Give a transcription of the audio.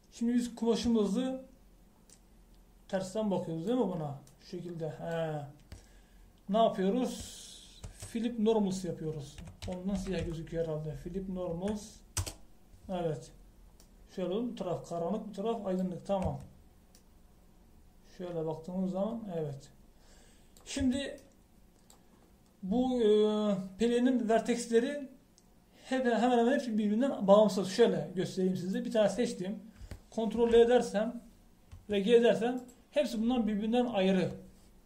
Şimdi biz kumaşımızı tersten bakıyoruz değil mi buna? Şu şekilde. Ne yapıyoruz? Flip normals yapıyoruz. Ondan siyah gözüküyor herhalde. Flip normals. Evet. Şöyle bu taraf karanlık, bu taraf aydınlık. Tamam. Şöyle baktığımız zaman evet. Şimdi bu pelenin vertexleri hemen hemen hepsi birbirinden bağımsız. Şöyle göstereyim size. Bir tane seçtim. Ctrl edersem ve G edersem hepsi bundan birbirinden ayrı.